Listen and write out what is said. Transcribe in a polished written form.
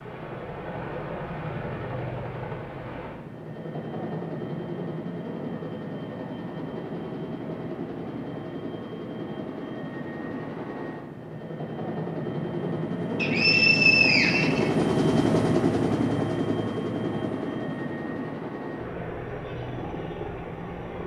(no speech)